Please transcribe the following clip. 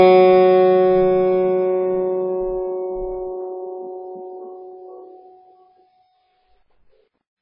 (no speech)